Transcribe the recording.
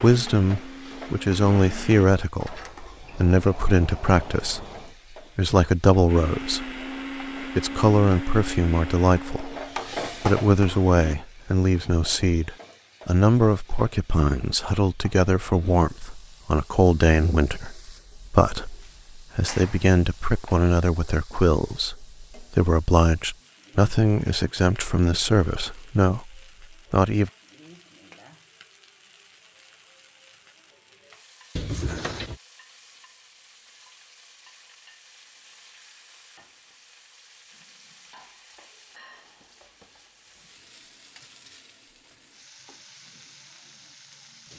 Wisdom which is only theoretical and never put into practice is like a double rose. Its color and perfume are delightful, but it withers away and leaves no seed. A number of porcupines huddled together for warmth on a cold day in winter, but as they began to prick one another with their quills, they were obliged. Nothing is exempt from this service, no, not even